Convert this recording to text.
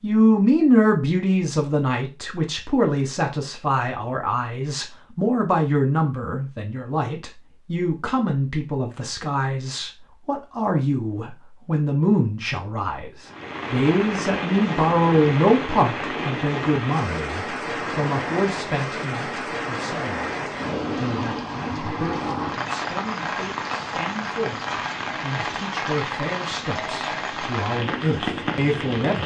You meaner beauties of the night, which poorly satisfy our eyes, more by your number than your light, you common people of the skies, what are you when the moon shall rise? Gaze at me borrow no part of their good morrow, from a forespent night of sorrow. Know that at birth studied fate stand forth, and teach her fair steps to our earth. May forever